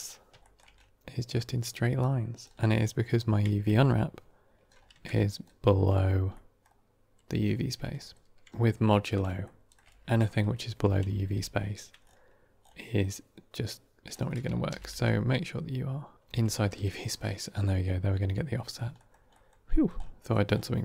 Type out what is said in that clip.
this is just in straight lines, and it is because my UV unwrap is below the UV space. With modulo, anything which is below the UV space is just, it's not really going to work. So make sure that you are inside the UV space, and there we go, there we're going to get the offset. Phew, thought I'd done something